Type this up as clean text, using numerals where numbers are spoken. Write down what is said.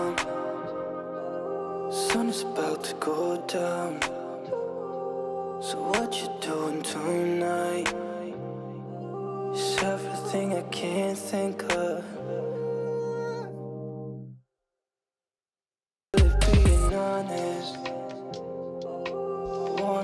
Sun is about to go down. So what you doing tonight? It's everything I can't think of. Being honest,